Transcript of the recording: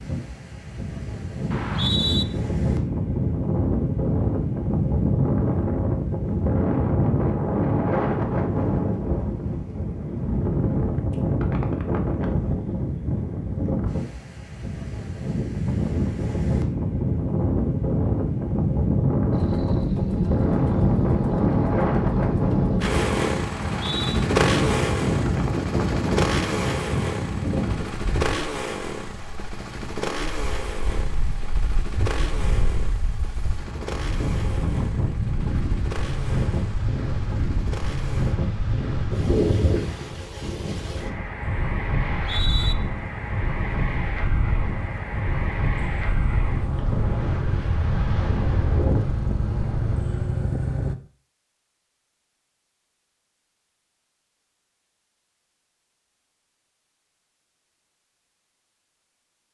(no speech)